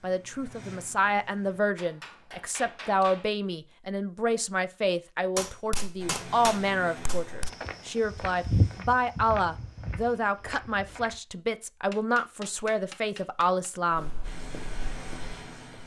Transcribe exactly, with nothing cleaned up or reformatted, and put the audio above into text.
by the truth of the Messiah and the Virgin, except thou obey me and embrace my faith, I will torture thee with all manner of torture. She replied, By Allah, though thou cut my flesh to bits, I will not forswear the faith of Al-Islam.